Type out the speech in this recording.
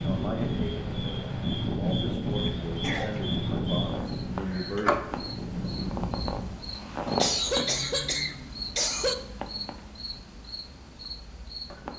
My opinion, all this work was centered in my boss in reversion.